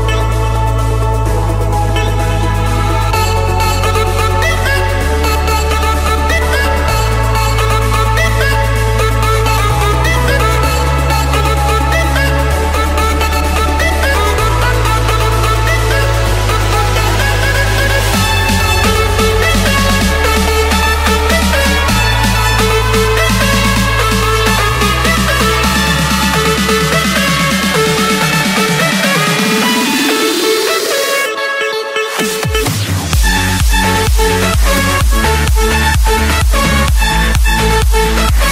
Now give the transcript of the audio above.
(no speech)